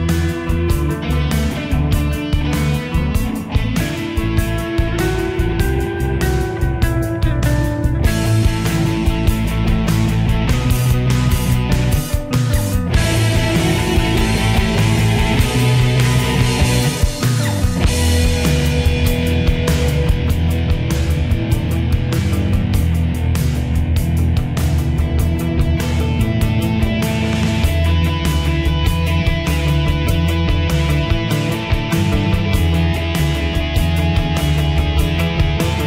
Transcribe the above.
(no speech)